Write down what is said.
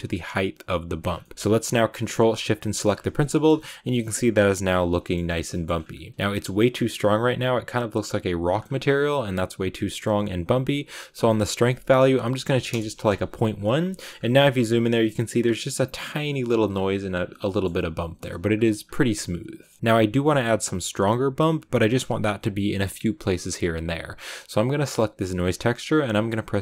to the height of the bump. So let's now Control Shift and select the principled, and you can see that is now looking nice and bumpy. Now it's way too strong right now. It kind of looks like a rock material, and that's way too strong and bumpy. So on the strength value, I'm just going to change this to like a 0.1. And now if you zoom in there, you can see there's just a tiny little noise and a little bit of bump there, but it is pretty smooth. Now I do want to add some stronger bump, but I just want that to be in a few places here and there. So I'm going to select this noise texture, and I'm going to press